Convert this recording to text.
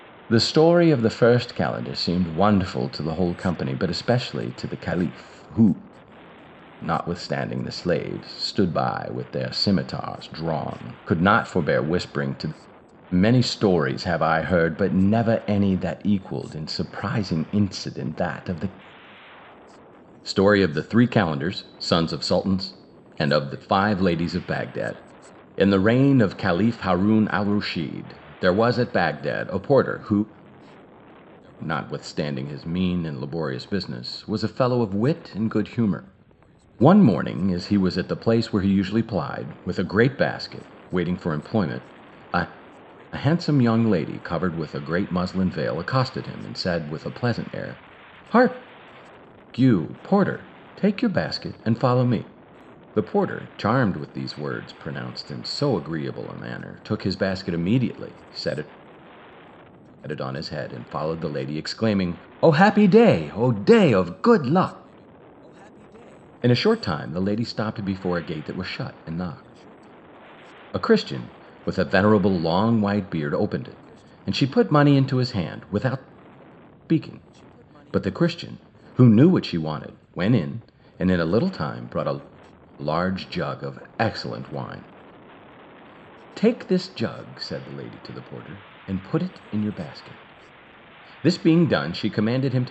The story of the first calendar seemed wonderful to the whole company, but especially to the Caliph, who, notwithstanding the slaves stood by with their scimitars drawn, could not forbear whispering to them, "Many stories have I heard, but never any that equaled in surprising incident that of the story of the 3 calendars, sons of sultans, and of the 5 ladies of Baghdad. In the reign of Caliph Harun al-Rashid, there was at Baghdad a porter who, notwithstanding his mean and laborious business, was a fellow of wit and good humor. One morning, as he was at the place where he usually plied, with a great basket, waiting for employment, a handsome young lady, covered with a great muslin veil, accosted him and said with a pleasant air, "Hark you, porter, take your basket and follow me." The porter, charmed with these words pronounced in so agreeable a manner, took his basket immediately, set it on his head, and followed the lady, exclaiming, "O happy day! O day of good luck!" In a short time, the lady stopped before a gate that was shut and knocked. A Christian, with a venerable long white beard, opened it, and she put money into his hand without speaking. But the Christian, who knew what she wanted, went in, and in a little time brought a large jug of excellent wine. "Take this jug," said the lady to the porter, "and put it in your basket." This being done, she commanded him